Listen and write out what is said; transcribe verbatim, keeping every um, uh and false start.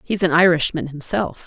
He's an Irishman himself.